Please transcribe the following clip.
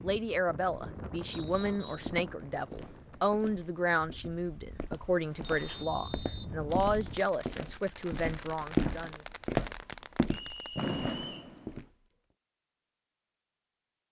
Lady Arabella, be she woman or snake or devil, owned the ground she moved in, according to British law, and the law is jealous and swift to avenge wrongs done.